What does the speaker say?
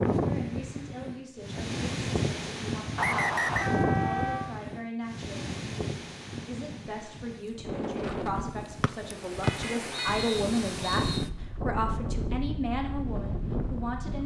Recent ill usage of very naturally. Is it best for you to enjoy the prospects of such a voluptuous, idle woman as that, were offered to any man or woman who wanted